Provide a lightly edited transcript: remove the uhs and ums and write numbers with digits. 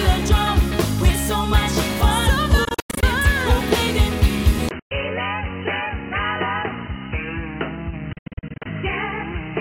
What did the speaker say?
(no speech)